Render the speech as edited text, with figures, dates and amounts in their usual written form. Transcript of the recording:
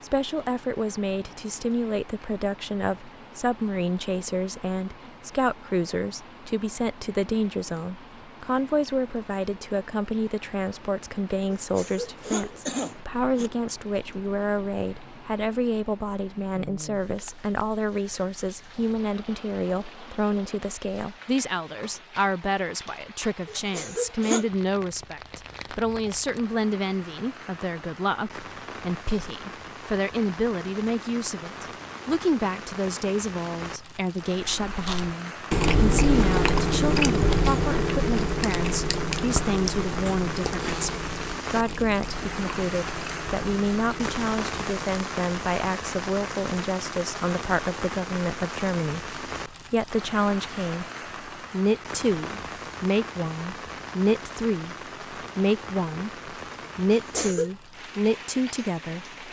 Special effort was made to stimulate the production of submarine chasers and scout cruisers to be sent to the danger zone. Convoys were provided to accompany the transports conveying soldiers to France. Powers against which we were arrayed had every able-bodied man in service and all their resources, human and material, thrown into the scale. These elders, our betters by a trick of chance, commanded no respect, but only a certain blend of envy of their good luck and pity for their inability to make use of it. Looking back to those days of old, ere the gate shut behind them, I can see now that to children with the proper equipment of parents, these things would have worn a different aspect. God grant, he concluded, that we may not be challenged to defend them by acts of willful injustice on the part of the government of Germany. Yet the challenge came. Knit 2, make 1, knit 3, make 1, knit 2 together,